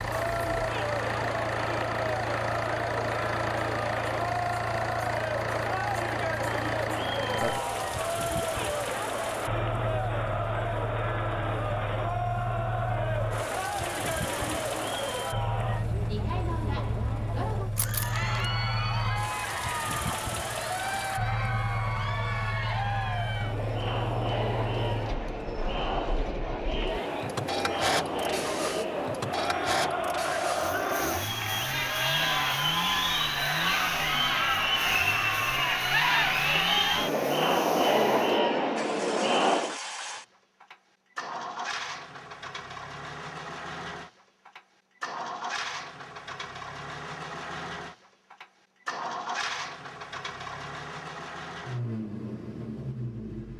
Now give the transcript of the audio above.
(no speech)